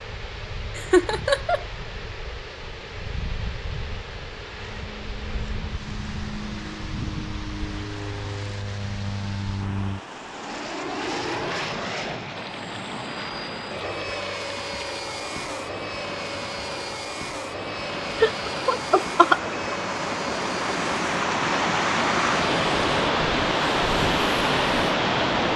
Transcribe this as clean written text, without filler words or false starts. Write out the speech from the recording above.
(no speech)